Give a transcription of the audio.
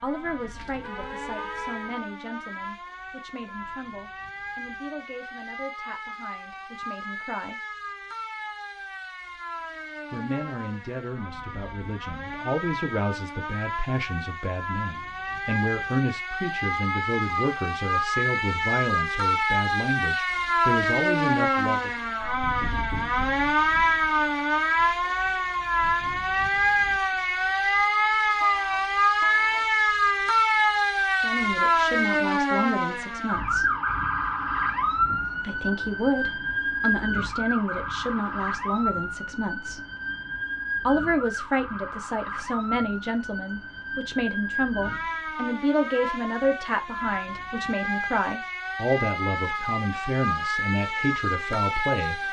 Oliver was frightened at the sight of so many gentlemen, which made him tremble, and the beetle gave him another tap behind, which made him cry. Where men are in dead earnest about religion, it always arouses the bad passions of bad men, and where earnest preachers and devoted workers are assailed with violence or with bad language, there is always enough love. Johnny knew it should not last longer than 6 months. I think he would, on the understanding that it should not last longer than 6 months. Oliver was frightened at the sight of so many gentlemen, which made him tremble, and the beetle gave him another tap behind, which made him cry. All that love of common fairness and that hatred of foul play